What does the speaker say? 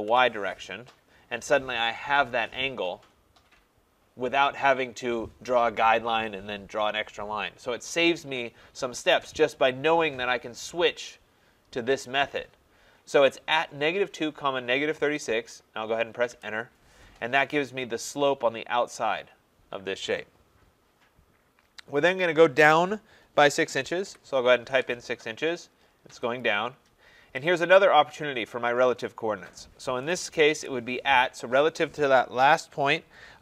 y direction, and suddenly I have that angle without having to draw a guideline and then draw an extra line. So it saves me some steps just by knowing that I can switch to this method. So it's at -2, -36. I'll go ahead and press enter, and that gives me the slope on the outside of this shape. We're then going to go down by 6 inches, so I'll go ahead and type in 6 inches. It's going down. And here's another opportunity for my relative coordinates. So in this case, it would be at, so relative to that last point,